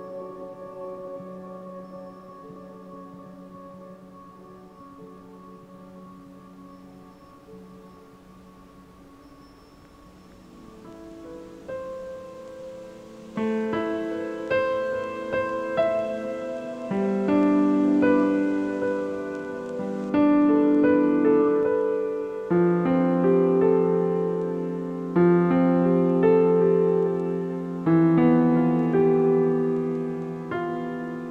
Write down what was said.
(no speech)